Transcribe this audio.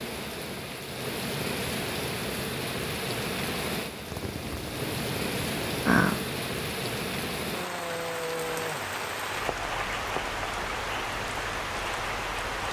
(no speech)